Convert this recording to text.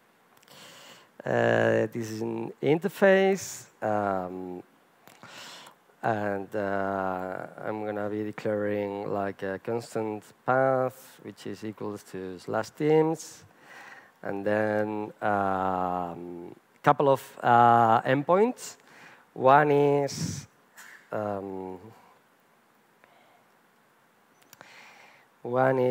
This is an interface. And I'm going to be declaring like a constant path, which is equals to /teams. And then a couple of endpoints. One is